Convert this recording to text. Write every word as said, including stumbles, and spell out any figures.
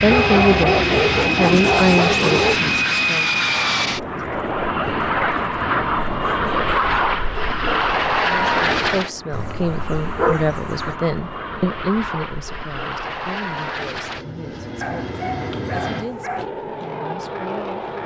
Then here we go, having iron solutions. So first smell came from whatever was within. And infinitely surprised, Billy made a voice and his would speak. As he did speak, he once grew